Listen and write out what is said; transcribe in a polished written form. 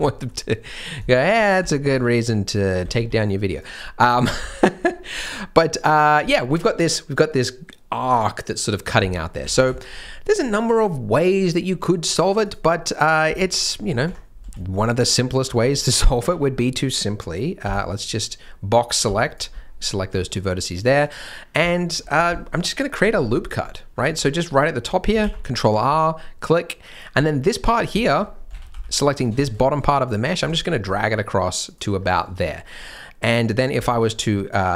want them to go, hey, that's a good reason to take down your video. But yeah, we've got this arc that's sort of cutting out there. So there's a number of ways that you could solve it, but it's, you know, one of the simplest ways to solve it would be to simply, let's just box select those two vertices there, and I'm just going to create a loop cut, right? So just right at the top here, Control R, click, and then this part here, selecting this bottom part of the mesh, I'm just going to drag it across to about there. And then if I was to